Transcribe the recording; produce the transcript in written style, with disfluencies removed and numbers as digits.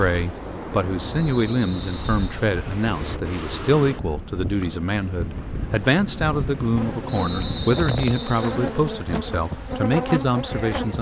prey, but whose sinewy limbs and firm tread announced that he was still equal to the duties of manhood, advanced out of the gloom of a corner, whither he had probably posted himself to make his observations